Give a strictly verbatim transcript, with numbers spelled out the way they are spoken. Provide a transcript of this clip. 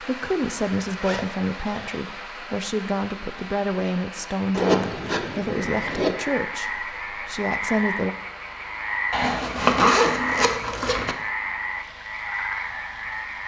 "We couldn't," said Missus Boyton from the pantry, where she had gone to put the bread away in its stone jar, "if it was left to the church." She accented the